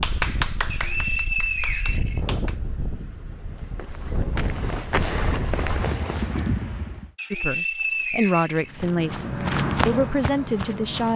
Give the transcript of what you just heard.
Cooper and Roderick Finlayson. They were presented to the Shah